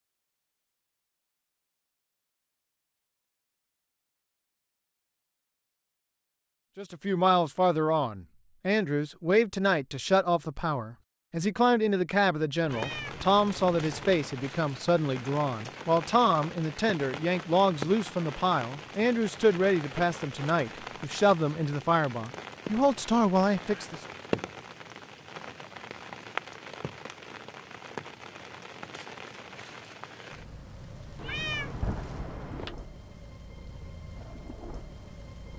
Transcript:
Just a few miles farther on. Andrews waved to Knight to shut off the power. As he climbed into the cab of the General, Tom saw that his face had become suddenly drawn. While Tom, in the tender, yanked logs loose from the pile, Andrews stood ready to pass them to Knight, who shoved them into the firebox. "You hold Star while I fix this."